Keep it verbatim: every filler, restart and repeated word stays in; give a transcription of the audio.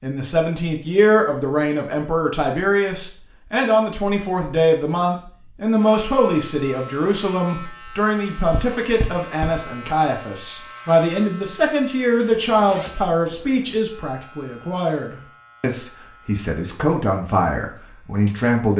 in the seventeenth year of the reign of Emperor Tiberius, and on the twenty-fourth day of the month, in the most holy city of Jerusalem, during the pontificate of Annas and Caiaphas. By the end of the second year, the child's power of speech is practically acquired. He set his coat on fire when he trampled